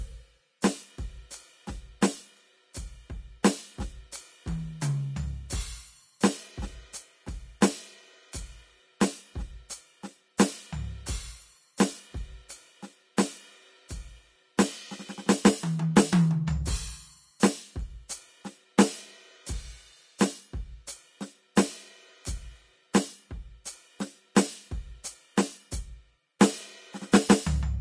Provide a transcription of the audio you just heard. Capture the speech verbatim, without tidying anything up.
(no speech)